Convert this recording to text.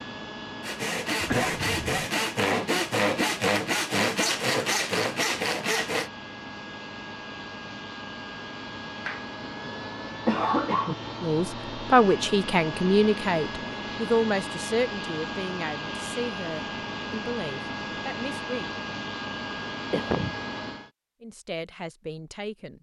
By which he can communicate with almost a certainty of being able to see her and believe that Miss Wynne instead has been taken.